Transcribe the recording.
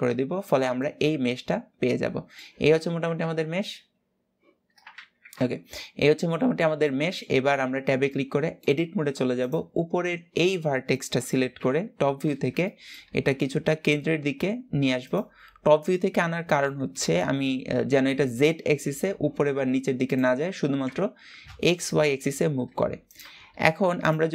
করে দিব, ফলে আমরা এই মেশটা পেয়ে যাব। এই হচ্ছে মোটামুটি আমাদের মেশ। ওকে, এই হচ্ছে মোটামুটি আমাদের মেশ। এবার আমরা ট্যাবে ক্লিক করে এডিট মোডে চলে যাব। উপরের এই ভার্টেক্সটা সিলেক্ট করে টপ ভিউ থেকে এটা কিছুটা কেন্দ্রের দিকে নিয়ে আসবো। টপ ভিউ থেকে আনার কারণ হচ্ছে আমি যেন এটা জেড এক্সিসে উপরে বা নিচের দিকে না যায়, শুধুমাত্র এক্স ওয়াই এক্সিসে মুভ করে। এখন আমরা